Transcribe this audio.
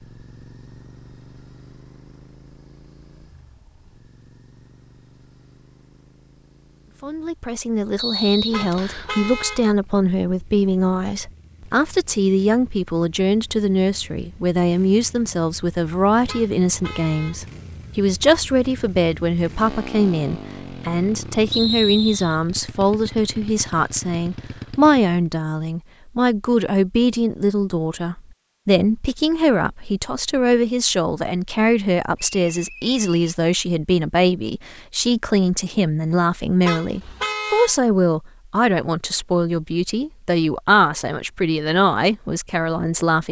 Fondly pressing the little hand he held, he looked down upon her with beaming eyes. After tea the young people adjourned to the nursery, where they amused themselves with a variety of innocent games. He was just ready for bed when her papa came in, and, taking her in his arms, folded her to his heart, saying, "My own darling, my good, obedient little daughter." Then, picking her up, he tossed her over his shoulder and carried her upstairs as easily as though she had been a baby, she clinging to him and laughing merrily. "Of course I will. I don't want to spoil your beauty, though you are so much prettier than I," was Caroline's laughing